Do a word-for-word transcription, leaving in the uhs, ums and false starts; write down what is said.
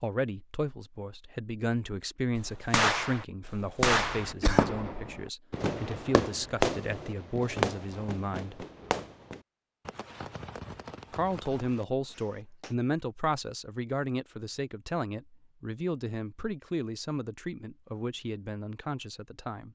Already, Teufelsborst had begun to experience a kind of shrinking from the horrid faces in his own pictures, and to feel disgusted at the abortions of his own mind. Carl told him the whole story, and the mental process of regarding it for the sake of telling it revealed to him pretty clearly some of the treatment of which he had been unconscious at the time.